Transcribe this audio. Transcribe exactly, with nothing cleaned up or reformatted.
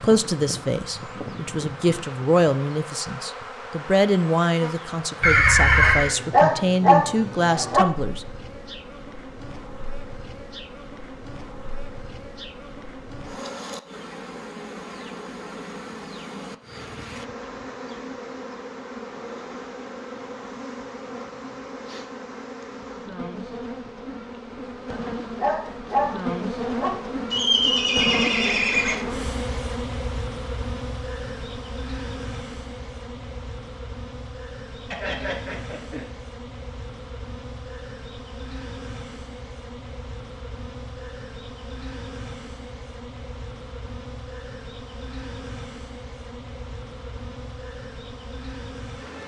Close to this vase, which was a gift of royal munificence, the bread and wine of the consecrated sacrifice were contained in two glass tumblers.